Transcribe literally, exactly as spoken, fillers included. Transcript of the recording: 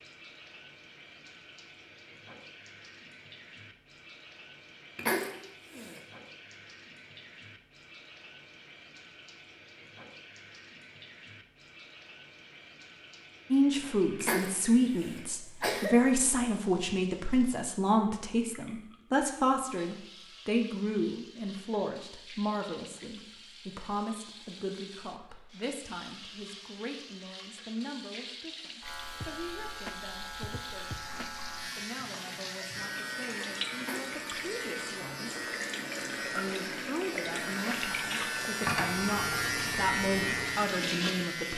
Fruits and sweetmeats, the very sight of which made the princess long to taste them. Thus fostered, they grew and flourished marvelously. He promised a goodly crop. This time, to his great annoyance, the number was different. So he reckoned them for the first time. But now the number was not the same as the previous ones. And he proved that in that time, he could have not that moment uttered the name of the